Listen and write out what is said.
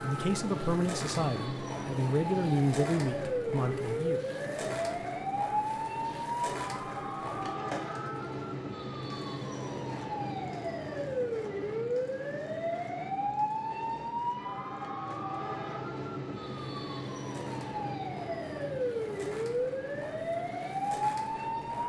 In the case of a permanent society, having regular meetings every week, month, or year.